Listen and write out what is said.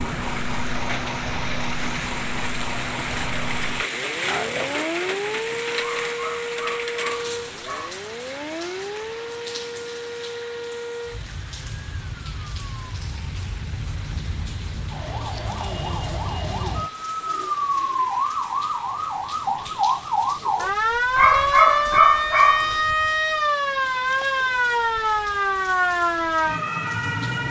(no speech)